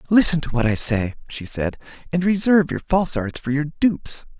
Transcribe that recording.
"Listen to what I say," she said, "and reserve your false arts for your dupes.